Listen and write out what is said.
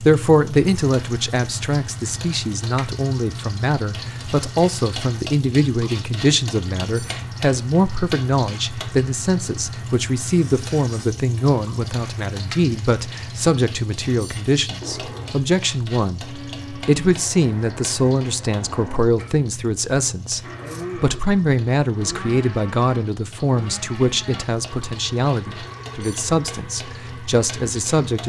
Therefore, the intellect which abstracts the species not only from matter, but also from the individuating conditions of matter, has more perfect knowledge than the senses, which receive the form of the thing known without matter indeed, but subject to material conditions. Objection 1. It would seem that the soul understands corporeal things through its essence. But primary matter was created by God under the forms to which it has potentiality, through its substance, just as a subject